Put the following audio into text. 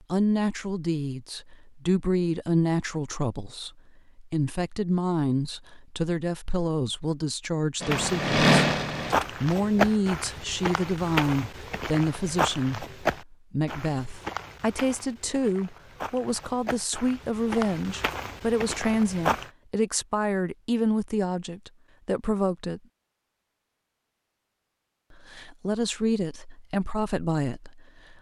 Unnatural deeds do breed unnatural troubles. Infected minds to their deaf pillows will discharge their secrets. More needs she the divine than the physician. Macbeth. I tasted, too, what was called the sweet of revenge, but it was transient. It expired even with the object that provoked it. Let us read it and profit by it.